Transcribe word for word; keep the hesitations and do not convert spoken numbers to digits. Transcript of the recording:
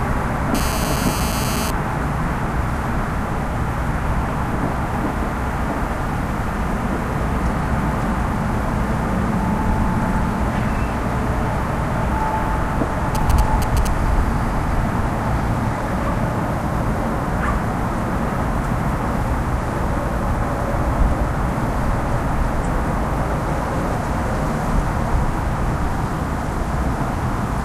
(no speech)